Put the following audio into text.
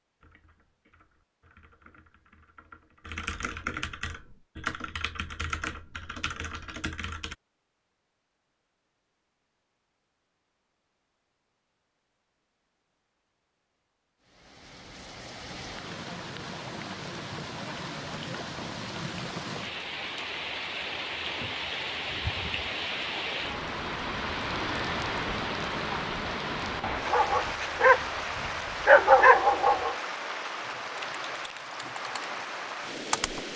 (no speech)